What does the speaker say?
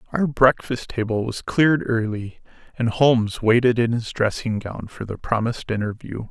Our breakfast table was cleared early, and Holmes waited in his dressing gown for the promised interview.